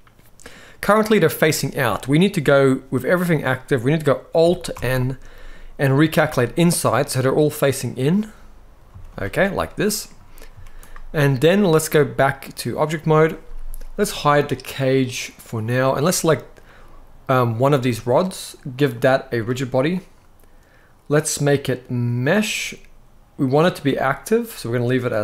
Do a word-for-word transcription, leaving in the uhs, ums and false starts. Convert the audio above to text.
Currently they're facing out. We need to go with everything active. We need to go Alt N and recalculate inside so they're all facing in. Okay, like this. And then let's go back to object mode. Let's hide the cage for now and let's select um, one of these rods, give that a rigid body. Let's make it mesh. We want it to be active, so we're going to leave it as